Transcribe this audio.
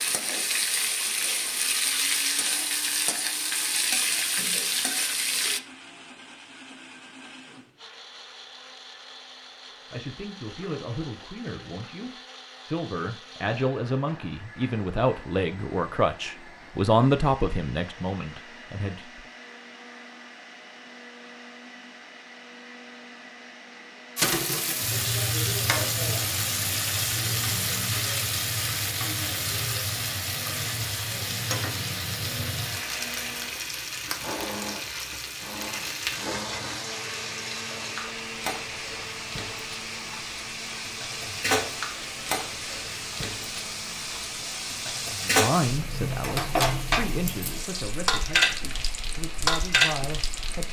I should think you'll feel it a little queer, won't you? Silver, agile as a monkey, even without leg or crutch, was on the top of him next moment, and had... Fine, said Alice. 3 inches is such a wretched height. It's not as high.